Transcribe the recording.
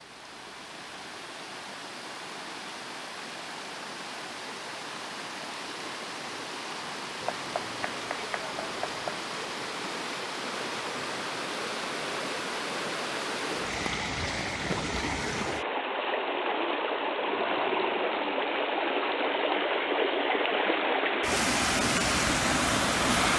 (no speech)